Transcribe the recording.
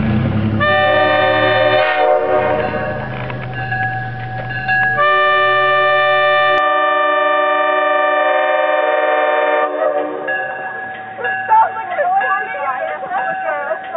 (no speech)